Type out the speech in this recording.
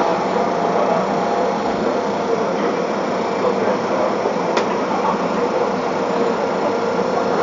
(no speech)